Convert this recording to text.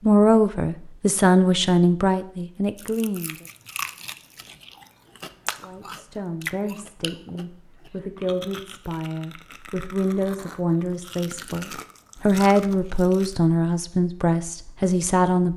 Moreover, the sun was shining brightly, and it gleamed white stone, very stately, with a gilded spire, with windows of wondrous lacework. Her head reposed on her husband's breast as he sat on the